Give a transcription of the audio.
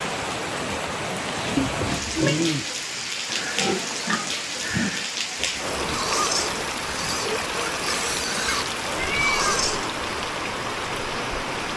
(no speech)